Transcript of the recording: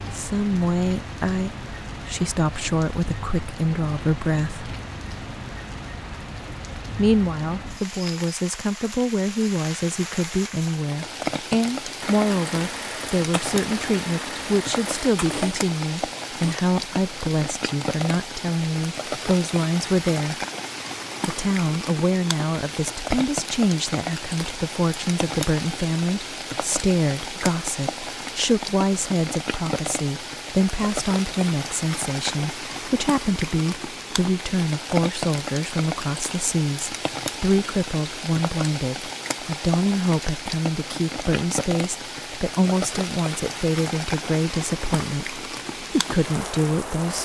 Some way She stopped short with a quick indraw of her breath. Meanwhile, the boy was as comfortable where he was as he could be anywhere, and, moreover, there were certain treatment which should still be continuing, and how I blessed you for not telling me those lines were there. The town, aware now of the stupendous change that had come to the fortunes of the Burton family, stared, gossiped, shook wise heads of prophecy, then passed on to the next sensation, which happened to be the return of 4 soldiers from across the seas, 3 crippled, 1 blinded. A dawning hope had come into Keith Burton's face, but almost at once it faded into gray disappointment. He couldn't do it, those